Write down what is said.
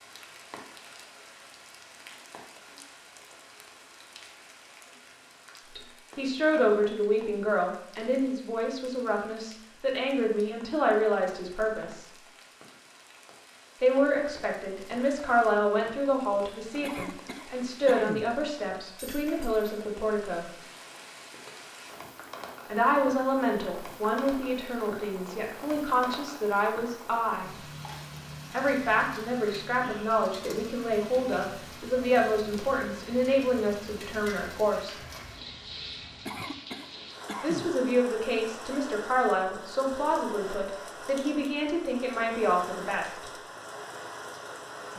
He strode over to the weeping girl, and in his voice was a roughness that angered me until I realized his purpose. They were expected, and Miss Carlyle went through the hall to receive them, and stood on the upper steps between the pillars of the portico. And I was elemental, one with the eternal things, yet fully conscious that I was I. Every fact and every scrap of knowledge that we can lay hold of is of the utmost importance in enabling us to determine our course. This was a view of the case to Mr. Carlyle, so plausibly put that he began to think it might be all for the best.